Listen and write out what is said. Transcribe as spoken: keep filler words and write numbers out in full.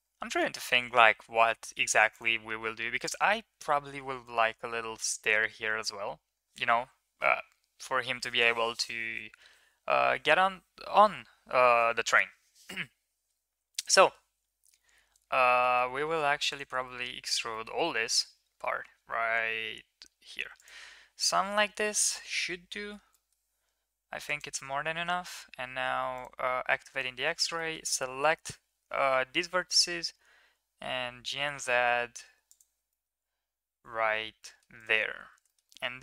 I'm trying to think like what exactly we will do, because I probably will like a little stair here as well, you know, uh, for him to be able to uh, get on on uh, the train. So uh, we will actually probably extrude all this part right here. Something like this should do. I think it's more than enough. And now uh, activating the X-ray, select uh, these vertices and G N Z right there. And